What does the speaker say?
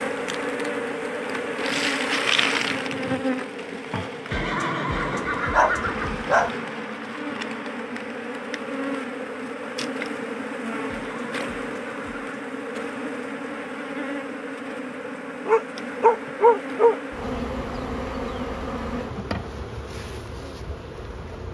(no speech)